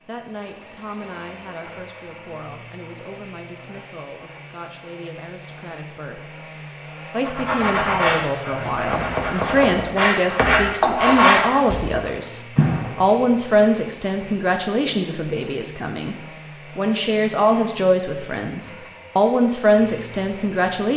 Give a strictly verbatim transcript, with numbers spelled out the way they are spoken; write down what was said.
That night, Tom and I had our first real quarrel, and it was over my dismissal of the Scotch lady of aristocratic birth. Life became intolerable for a while. In France, one guest speaks to any or all of the others. All one's friends extend congratulations if a baby is coming. One shares all his joys with friends. All one's friends extend congratulations.